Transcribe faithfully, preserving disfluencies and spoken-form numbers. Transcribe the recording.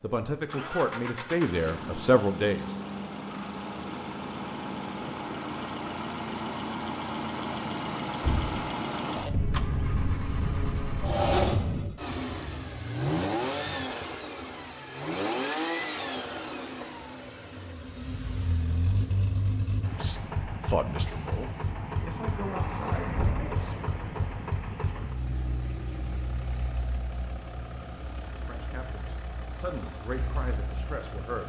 The pontifical court made a stay there of several days. Psst, thought Mister Mole. If I go outside, will they whisper? The French captives. Suddenly, great cries of distress were heard.